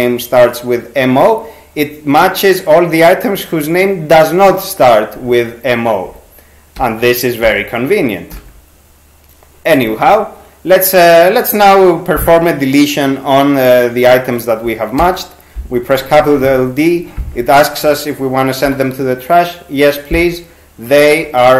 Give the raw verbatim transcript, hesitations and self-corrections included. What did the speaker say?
name starts with M O, it matches all the items whose name does not start with M O. And this is very convenient. Anyhow, let's, uh, let's now perform a deletion on uh, the items that we have matched. We press capital D. It asks us if we want to send them to the trash. Yes, please. They are